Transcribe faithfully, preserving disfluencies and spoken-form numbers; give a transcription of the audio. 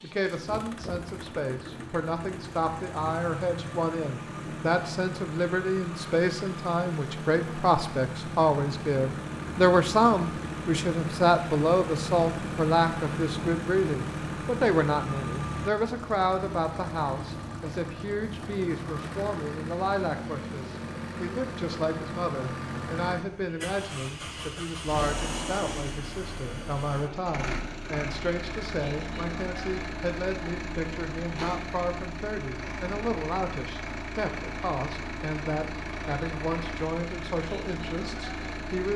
It gave a sudden sense of space, where nothing stopped the eye or hedged one in. That sense of liberty in space and time which great prospects always give. There were some who should have sat below the salt for lack of this good breathing, but they were not many. There was a crowd about the house, as if huge bees were swarming in the lilac bushes. He looked just like his mother, and I had been imagining that he was large and stout like his sister, Elmira Todd. And strange to say, my fancy had led me to picture him not far from thirty, and a little loutish, tempted cost, and that, having once joined in social interests, he was